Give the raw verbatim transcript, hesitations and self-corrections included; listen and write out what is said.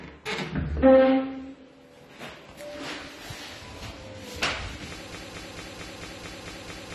(no speech)